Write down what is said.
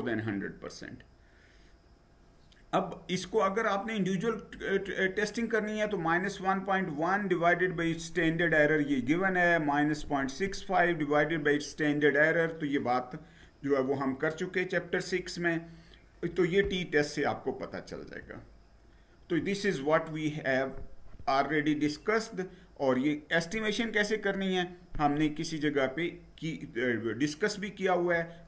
than 100%। अब इसको अगर आपने इंडिविजुअल टेस्टिंग करनी है तो -1.1 डिवाइडेड बाई स्टैंडर्ड एरर ये गिवन है, -0.65 डिवाइडेड बाई स्टैंडर्ड एरर, तो ये बात जो है वो हम कर चुके चैप्टर 6 में, तो ये टी टेस्ट से आपको पता चल जाएगा। तो this is what we have already discussed. और ये एस्टिमेशन कैसे करनी है हमने किसी जगह पे डिस्कस भी किया हुआ है,